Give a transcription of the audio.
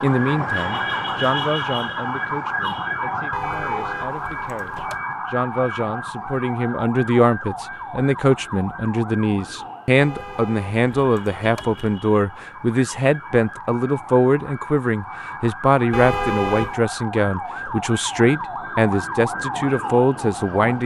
In the meantime, Jean Valjean and the coachman had taken Marius out of the carriage, Jean Valjean supporting him under the armpits and the coachman under the knees. Hand on the handle of the half-open door, with his head bent a little forward and quivering, his body wrapped in a white dressing gown, which was straight and as destitute of folds as the winding